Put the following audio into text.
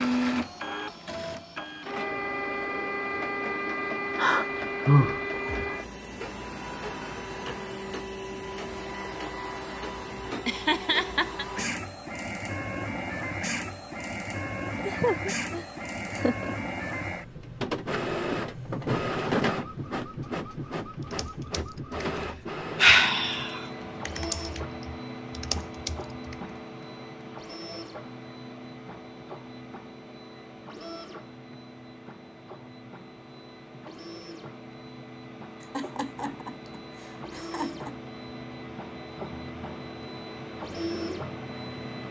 (no speech)